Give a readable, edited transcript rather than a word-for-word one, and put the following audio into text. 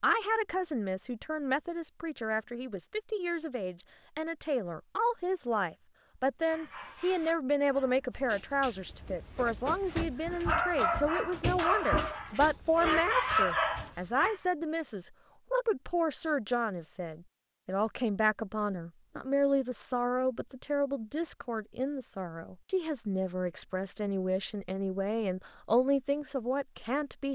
I had a cousin, miss, who turned Methodist preacher after he was 50 years of age and a tailor all his life. But then he had never been able to make a pair of trousers to fit for as long as he had been in the trade, so it was no wonder. But for master, as I said to Mrs., what would poor Sir John have said? It all came back upon her. Not merely the sorrow, but the terrible discord in the sorrow. She has never expressed any wish in any way, and only thinks of what can't be